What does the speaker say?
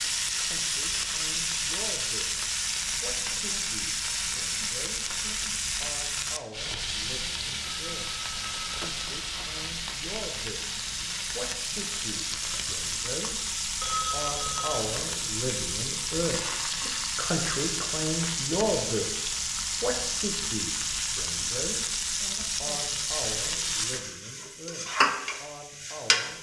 Country claims your bill. What city, strangers, on our living earth? On our